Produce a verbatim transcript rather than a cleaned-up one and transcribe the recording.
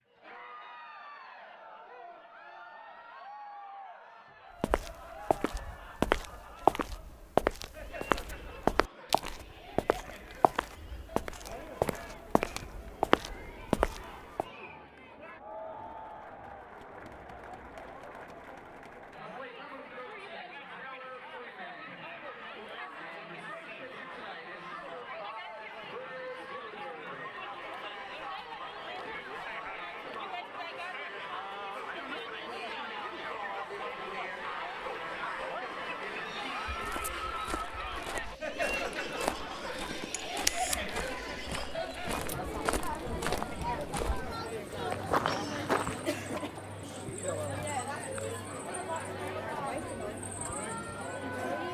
(no speech)